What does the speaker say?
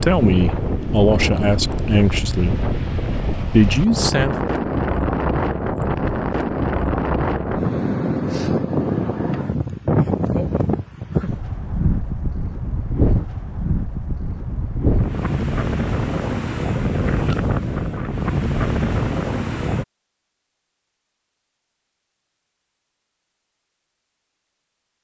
Tell me, Alasha asked anxiously, did you send...